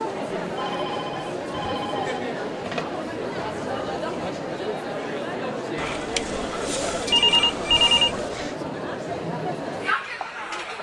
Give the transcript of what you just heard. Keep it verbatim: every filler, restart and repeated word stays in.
(no speech)